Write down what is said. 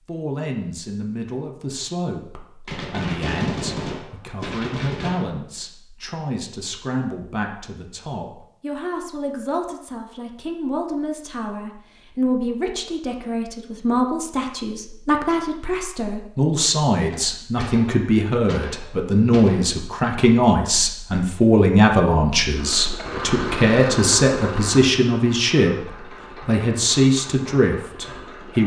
fall ends in the middle of the slope, and the ant, recovering her balance, tries to scramble back to the top. Your house will exalt itself like King Waldemar's tower, and will be richly decorated with marble statues, like that at Prasto. On all sides, nothing could be heard but the noise of cracking ice and falling avalanches. He took care to set the position of his ship. They had ceased to drift.